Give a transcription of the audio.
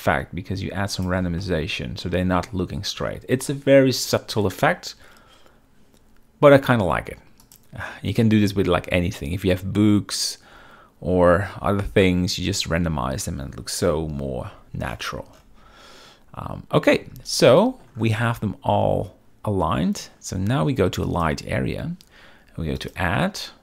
effect because you add some randomization, so they're not looking straight. It's a very subtle effect, but I kind of like it. You can do this with like anything. If you have books or other things, you just randomize them and it looks so more natural. Okay, so we have them all aligned. So now we go to a light area. We go to add,